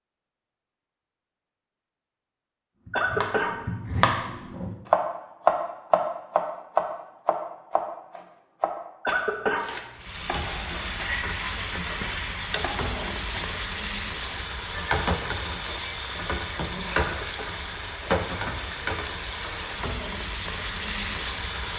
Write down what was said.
(no speech)